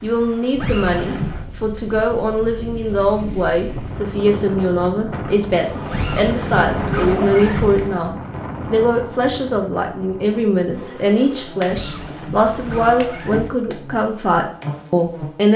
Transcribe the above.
You will need the money, for to go on living in the old way, Sofia Semyonova, is bad, and besides, there is no need for it now. There were flashes of lightning every minute, and each flash lasted while one could count 5, 4, and